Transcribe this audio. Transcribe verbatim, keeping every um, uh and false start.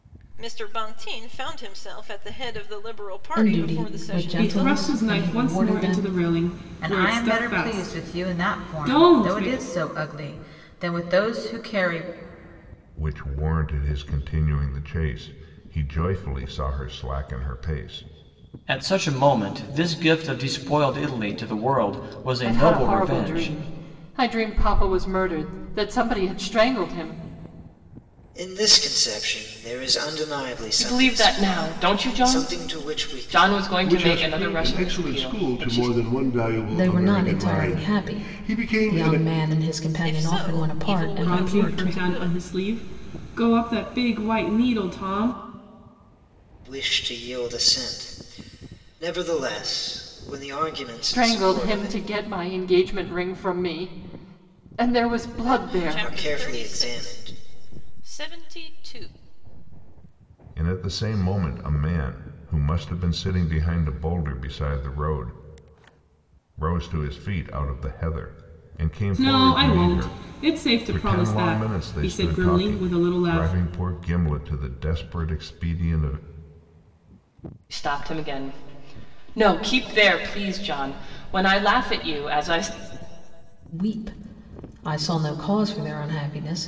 Mister Bonteen found himself at the head of the Liberal party before the session. He thrust his knife once more into the railing, and I am better pleased with you in that form, Don't though it is so ugly, than with those who carry... Which warranted his continuing the chase. He joyfully saw her slacken her pace. At such a moment, this gift of despoiled Italy to the world was a I've noble had a horrible revenge. Dream. I dreamed Papa was murdered, that somebody had strangled him. In this conception, there is undeniably something... You believe that now, don't you, John? Something to which we... John was going to which make another Russian excellent school to more than one valuable They were American not entirely life. happy. He became the young an... man and his companion so, often went apart and Bonteen turned down on his sleeve. Go up that big white needle, Tom. Wish to yield assent. Nevertheless, when the arguments... Strangled him to get my engagement ring from me. And there was blood there. Are carefully examined. seventy-two. And at the same moment, a man, who must have been sitting behind a boulder beside the road, rose to his feet out of the heather, and came forward No, I won't. Her. It's safe to For promise ten that, minutes they he said grimly talking, with a little laugh. Driving poor Gimlet to the desperate expedient of... Stopped him again. No, keep there, please, John. When I laugh at you, as I... Weep. I saw no cause for their unhappiness.